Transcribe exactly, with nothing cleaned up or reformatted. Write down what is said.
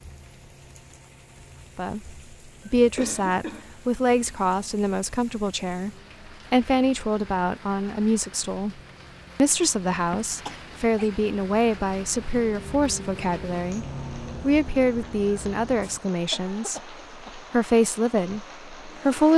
Beatrice sat, with legs crossed in the most comfortable chair, and Fanny twirled about on a music stool. Mistress of the house, fairly beaten away by superior force of vocabulary, reappeared with these and other exclamations, her face livid, her full